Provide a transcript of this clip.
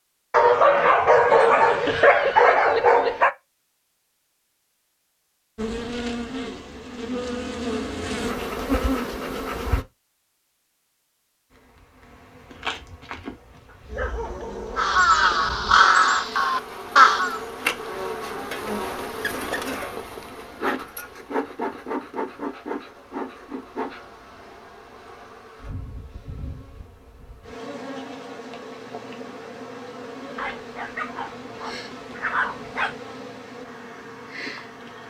(no speech)